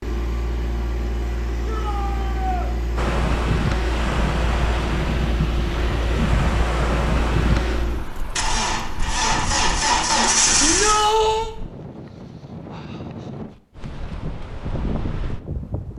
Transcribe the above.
(no speech)